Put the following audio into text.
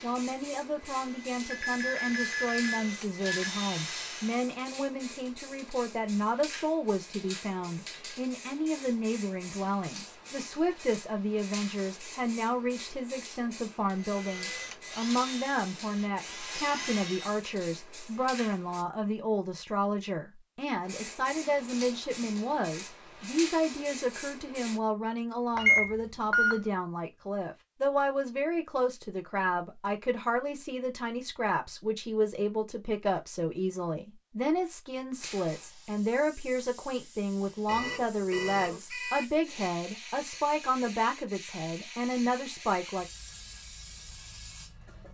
While many of the throng began to plunder and destroy Nun's deserted home, men and women came to report that not a soul was to be found in any of the neighboring dwellings. The swiftest of the avengers had now reached his extensive farm buildings, among them Hornet, captain of the archers, brother-in-law of the old astrologer. And, excited as the midshipman was, these ideas occurred to him while running along over the top of the downlight cliff. Though I was very close to the crab, I could hardly see the tiny scraps which he was able to pick up so easily. Then its skin splits, and there appears a quaint thing with long feathery legs, a big head, a spike on the back of its head, and another spike like